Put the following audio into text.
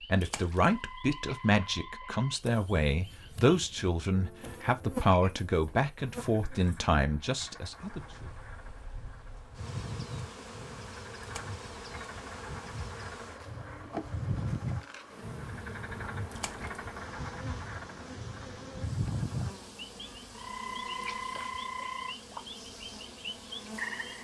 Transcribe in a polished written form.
And if the right bit of magic comes their way, those children have the power to go back and forth in time, just as other children.